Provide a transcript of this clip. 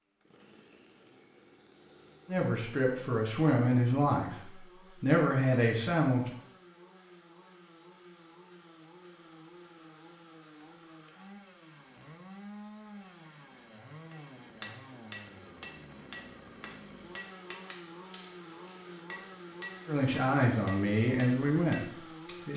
Never stripped for a swim in his life. Never had a eyes on me as we went.